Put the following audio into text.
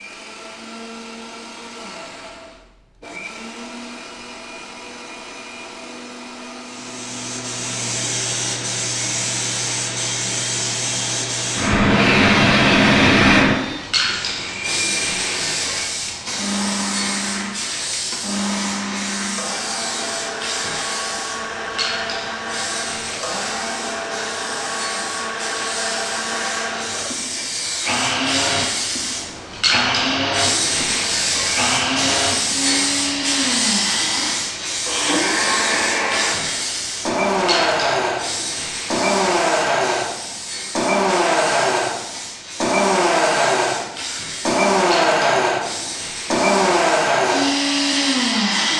(no speech)